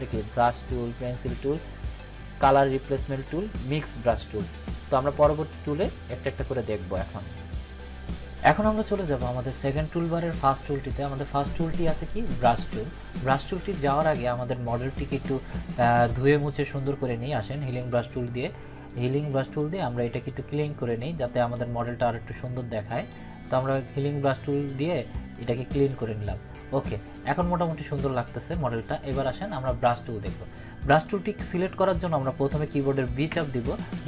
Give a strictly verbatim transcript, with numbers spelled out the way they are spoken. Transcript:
থেকে ব্রাশ টুল, পেন্সিল টুল, colour replacement টুল, mix brush টুল। তো আমরা পরবর্তী টুলে একটা একটা করে দেখব। এখন এখন আমরা চলে যাব আমাদের সেকেন্ড টুলবারের ফার্স্ট টুলটিতে। আমাদের ফার্স্ট টুলটি আছে কি ব্রাশ টুল। ব্রাশ টুলটি যাওয়ার আগে আমাদের মডেলটিকে একটু ধুয়ে মুছে সুন্দর করে নিয়ে আসেন হিলিং ব্রাশ টুল দিয়ে। হিলিং ব্রাশ টুল দিয়ে আমরা এটাকে একটু ক্লিন করে নিই যাতে আমাদের মডেলটা আর একটু সুন্দর দেখায়। তো আমরা হিলিং ব্রাশ টুল দিয়ে এটাকে ক্লিন করে নিলাম। ওকে, এখন মোটামুটি সুন্দর লাগতেছে মডেলটা। এবার আসেন আমরা ব্রাশ টুল দেখব। ব্রাশ টুলটি সিলেক্ট করার জন্য আমরা প্রথমে কিবোর্ডের বি চাপ দিব।